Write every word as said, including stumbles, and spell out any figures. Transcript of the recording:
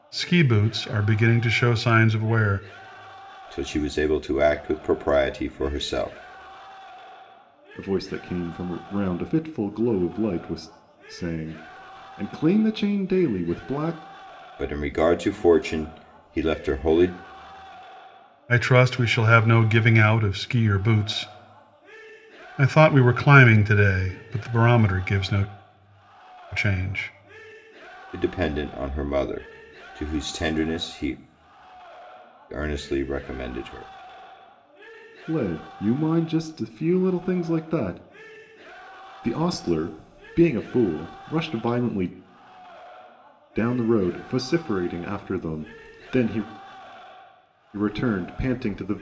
Ski boots are beginning to show signs of wear, till she was able to act with propriety for herself. The voice that came from around a fitful glow of light was saying, "And clean the chain daily with black..." But in regard to fortune, he left her wholly. I trust we shall have no giving out of ski or boots. I thought we were climbing today, but the barometer gives no change. Dependent on her mother, to whose tenderness he earnestly recommended her. Led, you mind just a few little things like that? The ostler, being a fool, rushed violently down the road, vociferating after them. Then he returned, panting to the